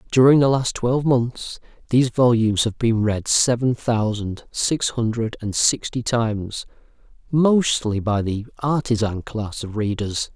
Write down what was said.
During the last 12 months, these volumes have been read 7,660 times, mostly by the artisan class of readers.